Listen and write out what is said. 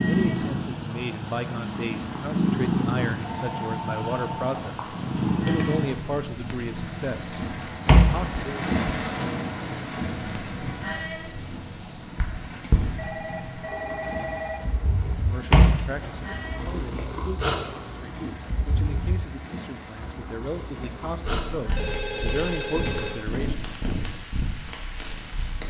Many attempts have been made in bygone days to concentrate the iron in such ores by water processes, but with only a partial degree of success. The possibility commercial practicing only includes such chemistry, which in the case of the eastern plants with their relatively costly approach is a very important consideration.